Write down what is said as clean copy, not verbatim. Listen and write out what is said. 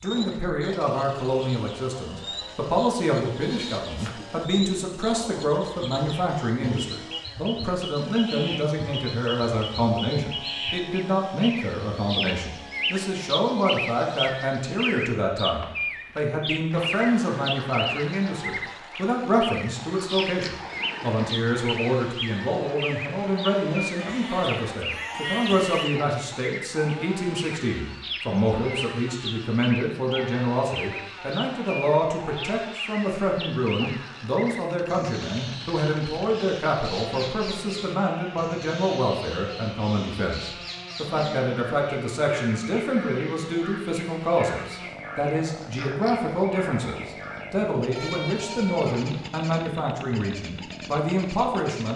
During the period of our colonial existence, the policy of the British government had been to suppress the growth of manufacturing industry. Though President Lincoln designated her as a combination, it did not make her a combination. This is shown by the fact that anterior to that time, they had been the friends of manufacturing industry, without reference to its location. Volunteers were ordered to be enrolled and held in readiness in any part of the state. The Congress of the United States in 1816, from motives at least to be commended for their generosity, enacted a law to protect from the threatened ruin those of their countrymen who had employed their capital for purposes demanded by the general welfare and common defense. The fact that it affected the sections differently was due to physical causes, that is, geographical differences, steadily to enrich the northern and manufacturing region by the impoverishment